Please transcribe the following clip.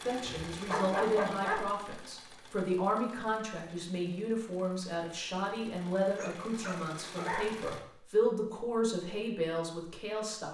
Inspections resulted in high profits, for the Army contractors made uniforms out of shoddy and leather accoutrements from paper, filled the cores of hay bales with kale stock,